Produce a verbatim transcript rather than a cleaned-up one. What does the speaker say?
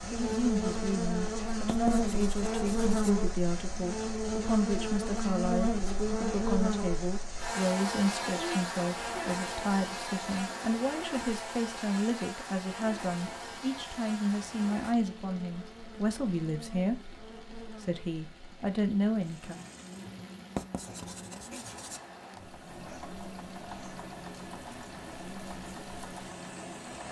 Age of Tree concluded the article, upon which Mister Carlyle, the book on the table, rose and stretched himself as if tired of sitting. And why should his face turn livid, as it has done, each time he has seen my eyes upon him? "Wesselby lives here," said he. "I don't know any cat."